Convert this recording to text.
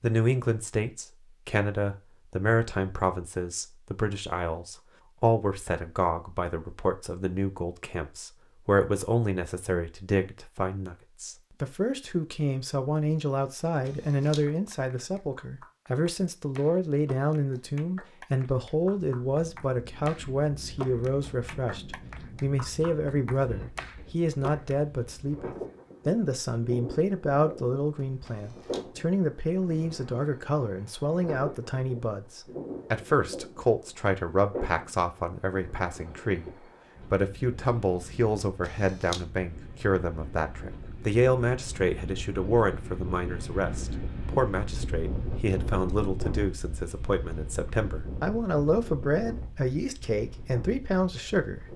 The New England states, Canada, the Maritime Provinces, the British Isles, all were set agog by the reports of the new gold camps, where it was only necessary to dig to find nuggets. The first who came saw one angel outside and another inside the sepulchre. Ever since the Lord lay down in the tomb, and behold, it was but a couch whence he arose refreshed. We may say of every brother, he is not dead but sleepeth. Then the sunbeam played about the little green plant, turning the pale leaves a darker color and swelling out the tiny buds. At first, colts tried to rub packs off on every passing tree, but a few tumbles heels over head down a bank cure them of that trick. The Yale magistrate had issued a warrant for the miner's arrest. Poor magistrate, he had found little to do since his appointment in September. I want a loaf of bread, a yeast cake, and 3 pounds of sugar.